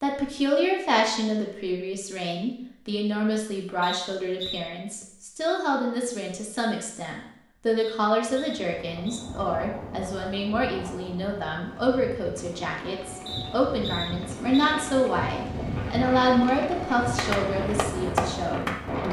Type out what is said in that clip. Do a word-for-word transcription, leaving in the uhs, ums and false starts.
That peculiar fashion of the previous reign, the enormously broad-shouldered appearance, still held in this reign to some extent, though the collars of the jerkins, or, as one may more easily know them, overcoats or jackets, open garments, were not so wide, and allowed more of the puffed shoulder of the sleeve to show.